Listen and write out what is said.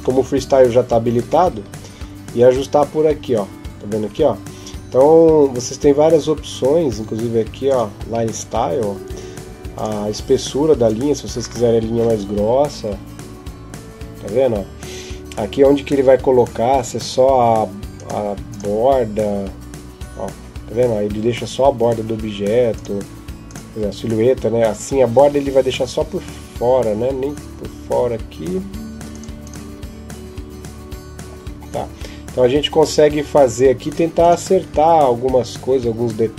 como o Freestyle já está habilitado, e ajustar por aqui, ó. Tá vendo aqui, ó? Então vocês têm várias opções, inclusive aqui, ó, Line Style, ó, a espessura da linha, se vocês quiserem a linha mais grossa. Tá vendo, ó? Aqui onde que ele vai colocar, se é só a borda, ó, tá vendo? Ele deixa só a borda do objeto, a silhueta, né? Assim, a borda ele vai deixar só por fora, né? Nem por fora aqui. Tá. Então a gente consegue fazer aqui, tentar acertar algumas coisas, alguns detalhes.